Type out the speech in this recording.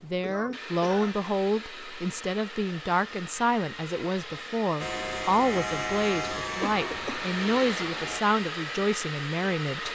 There, lo and behold, instead of being dark and silent as it was before, all was ablaze with light and noisy with the sound of rejoicing and merriment.